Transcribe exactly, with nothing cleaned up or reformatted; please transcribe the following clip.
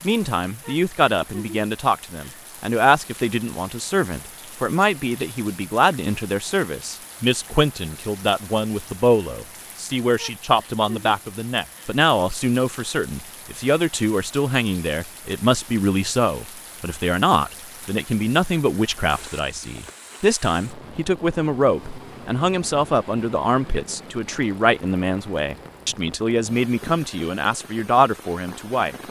Meantime, the youth got up and began to talk to them, and to ask if they didn't want a servant, for it might be that he would be glad to enter their service. Miss Quinton killed that one with the bolo. See where she chopped him on the back of the neck. But now I'll soon know for certain. If the other two are still hanging there, it must be really so. But if they are not, then it can be nothing but witchcraft that I see. This time, he took with him a rope, and hung himself up under the armpits to a tree right in the man's way. Me till he has made me come to you and ask for your daughter for him to wife.